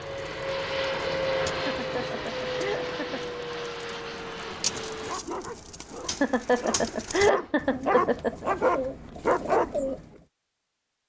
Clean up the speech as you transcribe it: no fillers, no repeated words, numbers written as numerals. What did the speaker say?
(no speech)